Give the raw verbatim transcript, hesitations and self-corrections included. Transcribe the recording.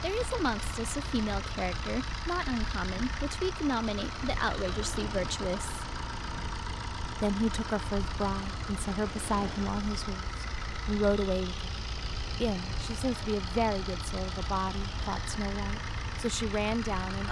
There is amongst us a female character, not uncommon, which we can nominate the outrageously virtuous. Then he took her for his bride and set her beside him on his horse, and rode away with her. Yeah, she seems to be a very good sort of a body, thought Snow White, so she ran down and